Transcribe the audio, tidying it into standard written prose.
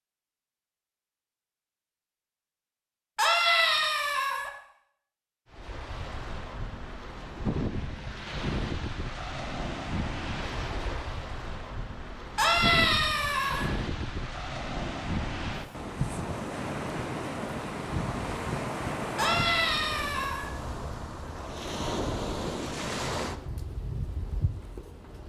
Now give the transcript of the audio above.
(no speech)